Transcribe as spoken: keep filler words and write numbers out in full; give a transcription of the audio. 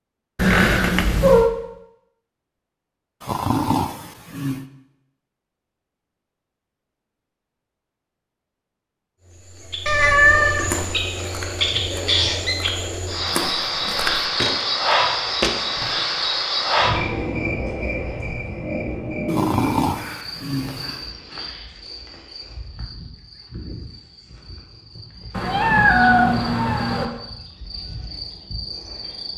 (no speech)